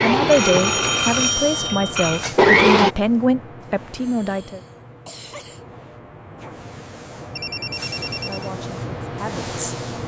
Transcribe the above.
Another day, having placed myself between the penguin Peptinoditis by watching its habits.